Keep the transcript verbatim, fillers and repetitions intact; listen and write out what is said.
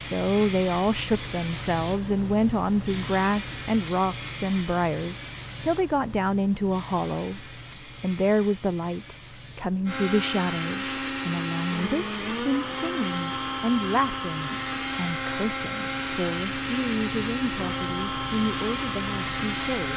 So they all shook themselves and went on through grass and rocks and briars, till they got down into a hollow, and there was the light coming through the shadows, and along with it came singing and laughing and cursing, for he was his own property when the ordered the house to be sold,